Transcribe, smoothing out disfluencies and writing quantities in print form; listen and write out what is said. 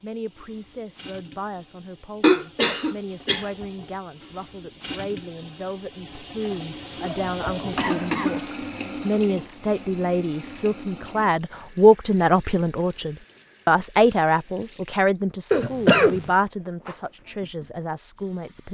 Many a princess rode by us on her palfrey, many a swaggering gallant ruffled it bravely in velvet and plume adown Uncle Stephen's Walk. Many a stately lady, silken clad, walked in that opulent orchard. Us ate our apples, or carried them to school, where we bartered them for such treasures as our schoolmates possessed.